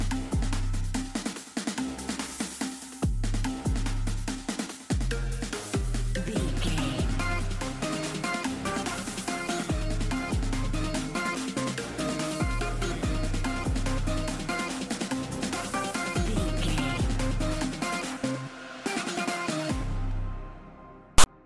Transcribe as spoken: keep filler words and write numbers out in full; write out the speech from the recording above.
(no speech)